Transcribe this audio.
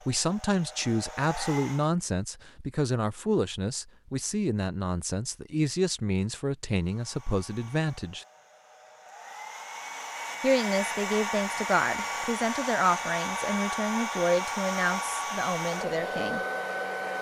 We sometimes choose absolute nonsense because in our foolishness, we see in that nonsense the easiest means for attaining a supposed advantage. Hearing this, they gave thanks to God, presented their offerings, and returned with joy to announce the omen to their king.